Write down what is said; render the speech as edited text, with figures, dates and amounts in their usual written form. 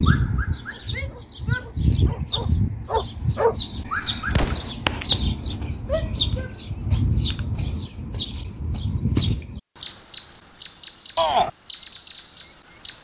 Oh!